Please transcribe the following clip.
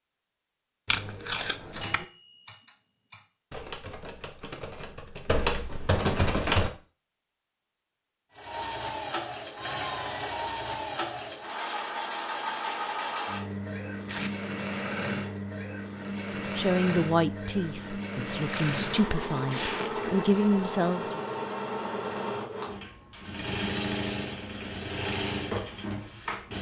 showing the white teeth. It's looking stupefied and giving themselves